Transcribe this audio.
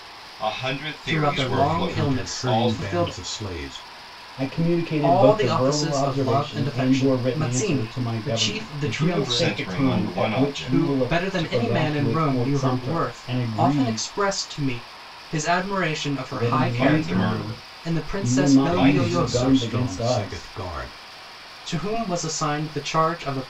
100 theories were afloat, all fulfilled of slaves. I communicated all the offices of love and affection. Mazzini, the chief of the triumvirate, who, better than any man in Rome knew her worth, often expressed to me his admiration of her high character, and the Princess Belgiojoso, to whom was assigned the charge of a